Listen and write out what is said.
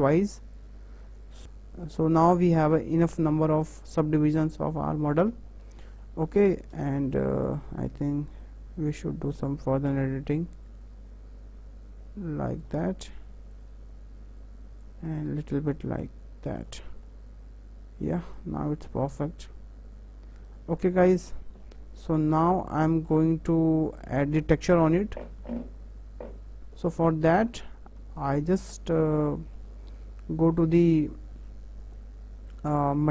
wise. So now we have enough number of subdivisions of our model. Okay, and I think we should do some further editing like that and little bit like that. Yeah, now it's perfect. Okay guys, so now I'm going to add the texture on it. So for that I just go to the